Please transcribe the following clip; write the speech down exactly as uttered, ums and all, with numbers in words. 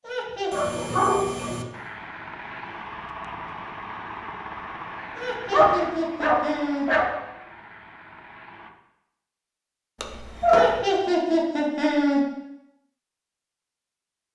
(no speech)